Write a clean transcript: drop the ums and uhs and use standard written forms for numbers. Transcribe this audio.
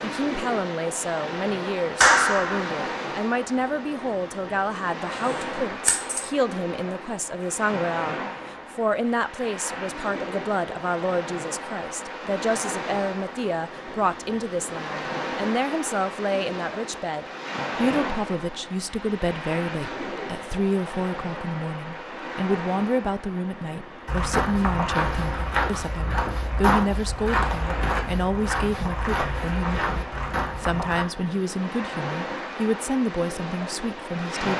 King Pellam lay so many years, sore wounded, and might never behold till Galahad the Haut Prince healed him in the quest of the Sangreal. For in that place was part of the blood of our Lord Jesus Christ, that Joseph of Arimathea brought into this land, and there himself lay in that rich bed. Fyodor Pavlovich used to go to bed very late, at 3 or 4 o'clock in the morning, and would wander about the room at night, or sit in an armchair thinking of him, though he never scolded him, and always gave him a coat when he met him. Sometimes, when he was in good humor, he would send the boy something sweet from his table,